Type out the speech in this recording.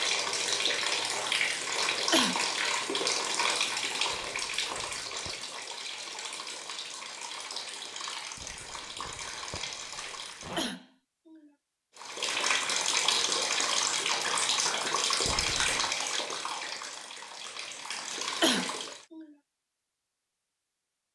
(no speech)